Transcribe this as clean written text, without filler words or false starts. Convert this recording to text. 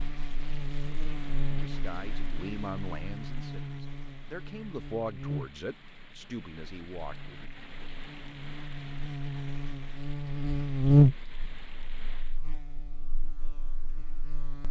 The skies agleam on lands and cities. There came the fog towards it, stooping as he walked.